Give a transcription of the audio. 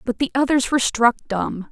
but the others were struck dumb.